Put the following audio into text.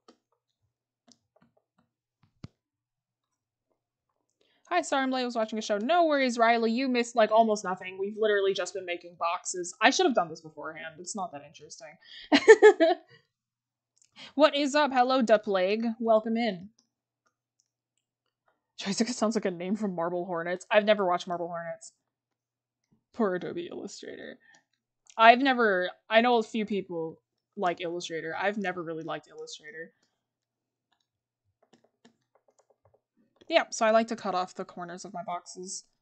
Hi, sorry, I'm late. I was watching a show. No worries, Riley. You missed, like, almost nothing. We've literally just been making boxes. I should have done this beforehand. It's not that interesting. What is up? Hello, Da Plague. Welcome in. Tricycle sounds like a name from Marble Hornets. I've never watched Marble Hornets. Poor Adobe Illustrator. I know a few people like Illustrator. I've never really liked Illustrator. Yeah, so I like to cut off the corners of my boxes